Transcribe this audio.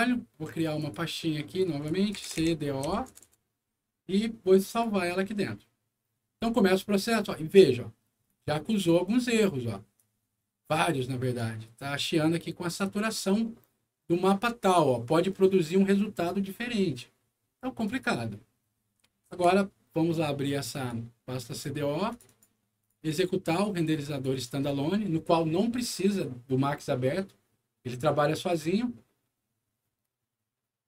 Vou criar uma pastinha aqui novamente, CDO, e vou salvar ela aqui dentro. Então começa o processo, ó, e veja, ó, já acusou alguns erros, ó, vários na verdade. Está chiando aqui com a saturação do mapa tal, ó, pode produzir um resultado diferente. Então complicado. Agora vamos lá abrir essa pasta CDO, executar o renderizador standalone, no qual não precisa do Max aberto, ele trabalha sozinho.